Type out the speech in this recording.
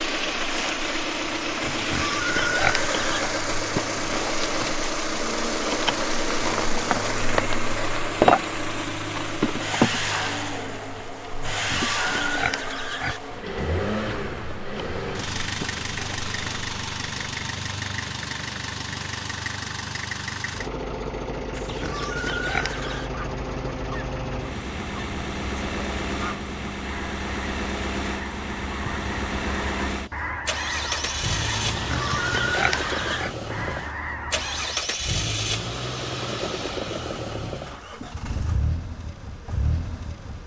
(no speech)